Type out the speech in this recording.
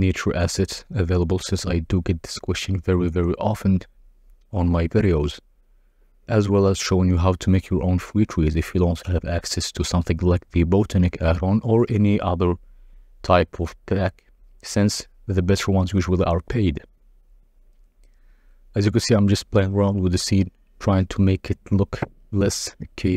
nature assets available, since I do get this question very often on my videos, as well as showing you how to make your own free trees if you don't have access to something like the Botaniq add-on or any other type of pack, since the better ones usually are paid. As you can see, I'm just playing around with the seed, trying to make it look less chaotic.